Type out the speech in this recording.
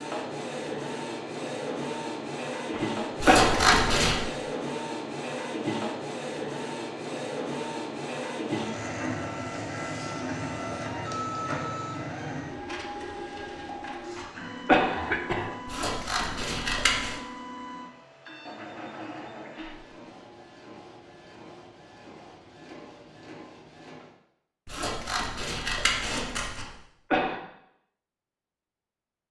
(no speech)